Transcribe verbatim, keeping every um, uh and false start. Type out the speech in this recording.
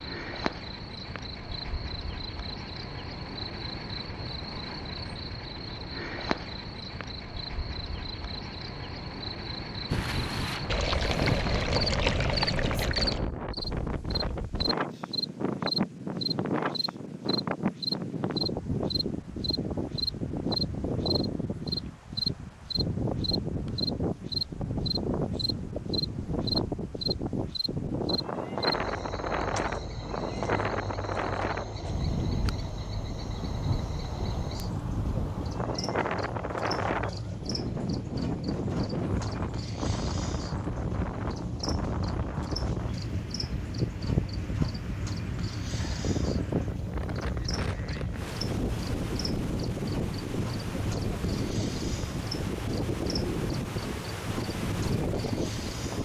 (no speech)